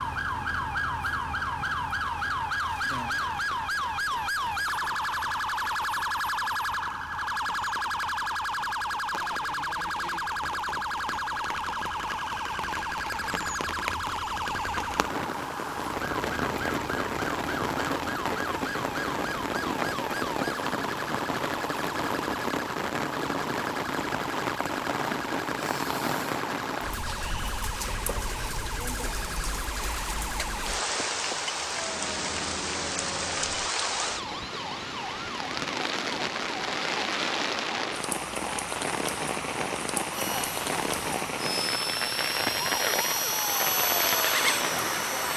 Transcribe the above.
(no speech)